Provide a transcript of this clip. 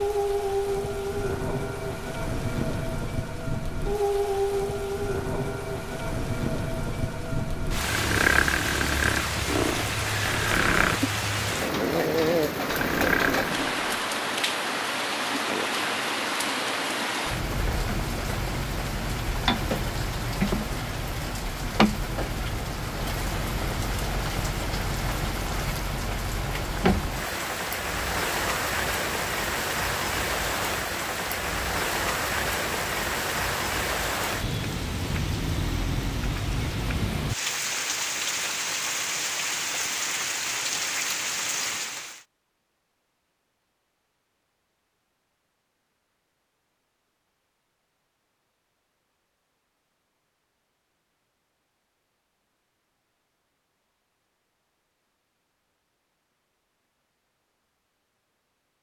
(no speech)